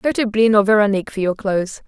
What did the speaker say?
Go to Bleen or Veronique for your clothes.